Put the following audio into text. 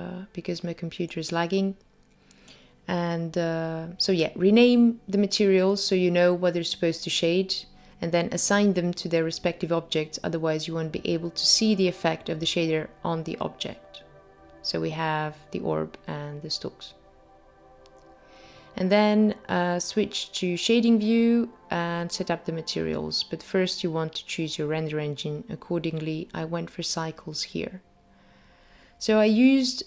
because my computer is lagging. And so yeah, rename the materials so you know what they're supposed to shade, and then assign them to their respective objects, otherwise you won't be able to see the effect of the shader on the object. So we have the orb and the stalks. And then switch to shading view and set up the materials, but first you want to choose your render engine. Accordingly, I went for cycles here. So I used